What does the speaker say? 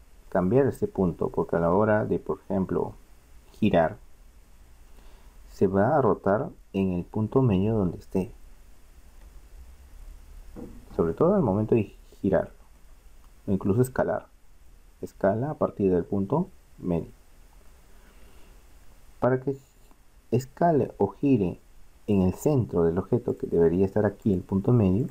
cambiar este punto, porque a la hora de, por ejemplo, girar, se va a rotar en el punto medio donde esté, sobre todo al momento de girar, o incluso escalar. Escala a partir del punto medio. Para que escale o gire en el centro del objeto, que debería estar aquí el punto medio,